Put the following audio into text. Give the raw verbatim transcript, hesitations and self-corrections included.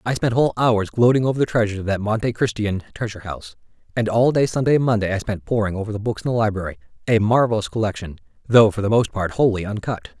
I spent whole hours gloating over the treasures of that Monte Cristian treasure house. And all day Sunday and Monday I spent poring over the books in the library, a marvelous collection, though for the most part wholly uncut.